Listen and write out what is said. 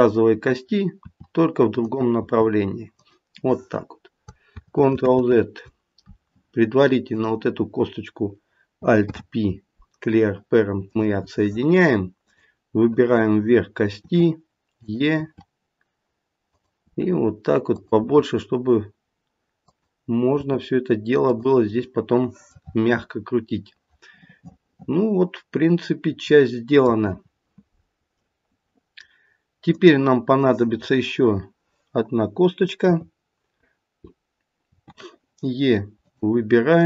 тазовой кости, только в другом направлении. Вот так вот. Ctrl-Z. Предварительно вот эту косточку Alt-P Clear Parent мы отсоединяем. Выбираем верх кости, E. И вот так вот побольше, чтобы можно все это дело было здесь потом мягко крутить. Ну вот, в принципе, часть сделана. Теперь нам понадобится еще одна косточка. Е выбираем.